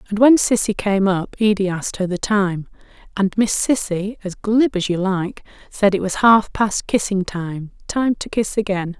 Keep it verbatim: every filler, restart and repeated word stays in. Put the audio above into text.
And when Sissy came up, Edie asked her the time, and Miss Sissy, as glib as you like, said it was half past kissing time, time to kiss again.